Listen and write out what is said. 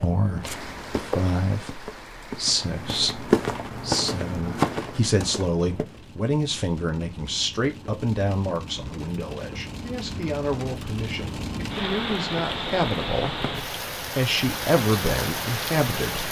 4, 5, 6, 7, he said slowly, wetting his finger and making straight up and down marks on the window ledge. I ask the honorable permission. If the room is not habitable, has she ever been inhabited?